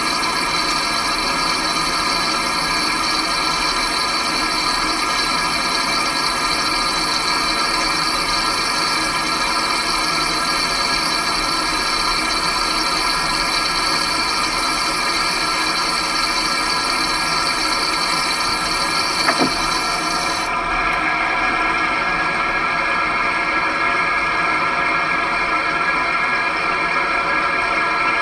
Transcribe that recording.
(no speech)